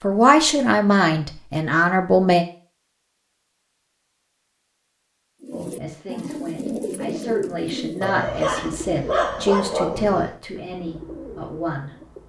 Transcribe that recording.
For why should I mind an honorable man? As things went, I certainly should not, as he said, choose to tell it to any but one.